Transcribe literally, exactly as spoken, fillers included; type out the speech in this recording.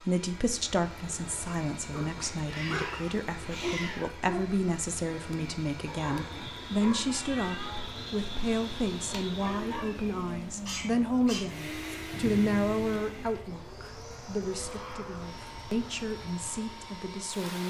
In the deepest darkness and silence of the next night, I made a greater effort than it will ever be necessary for me to make again. Then she stood up, with pale face and wide open eyes, then home again, to the narrower outlook, the restricted life, nature and seat of the disorder